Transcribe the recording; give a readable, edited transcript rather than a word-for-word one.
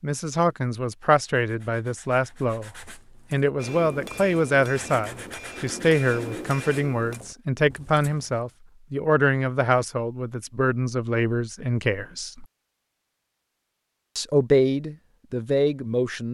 Mrs. Hawkins was prostrated by this last blow, and it was well that Clay was at her side, to stay her with comforting words, and take upon himself the ordering of the household with its burdens of labors and cares. Obeyed the vague motion